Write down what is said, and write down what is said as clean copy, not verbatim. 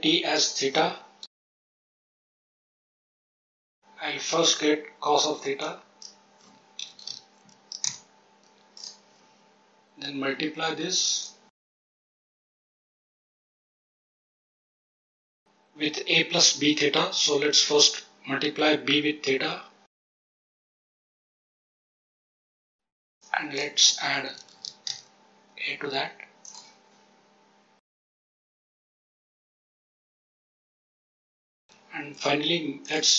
t as theta. I'll first get cos of theta, then multiply this with a plus b theta. So let's first multiply b with theta, and let's add a to that. And finally let's